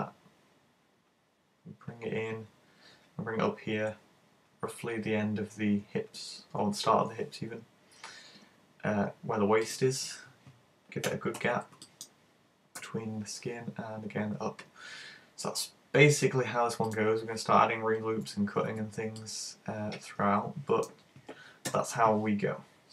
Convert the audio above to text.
Bring it in, and bring it up here, roughly the end of the hips, or the start of the hips even, where the waist is. Give it a good gap between the skin and again up. So that's basically how this one goes. We're going to start adding ring loops and cutting and things throughout, but that's how we go.